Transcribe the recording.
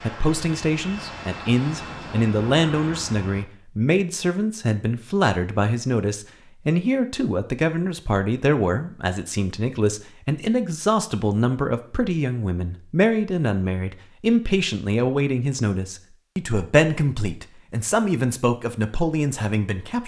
at posting stations, at inns, and in the landowner's snuggery, maidservants had been flattered by his notice, and here too at the governor's party there were, as it seemed to Nicholas, an inexhaustible number of pretty young women, married and unmarried, impatiently awaiting his notice. To have been complete, and some even spoke of Napoleon's having been captured